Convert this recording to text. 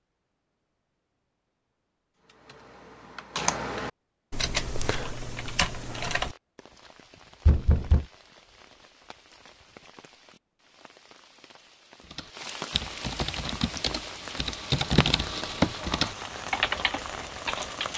(no speech)